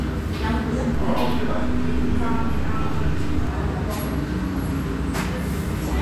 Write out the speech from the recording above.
(no speech)